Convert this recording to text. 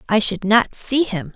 I should not see him.